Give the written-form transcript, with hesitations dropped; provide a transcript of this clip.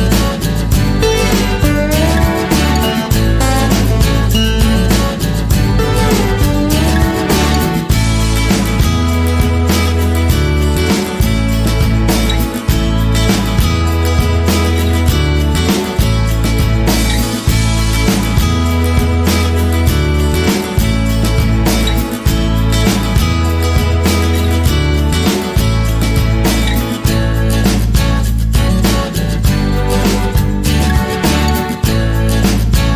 (no speech)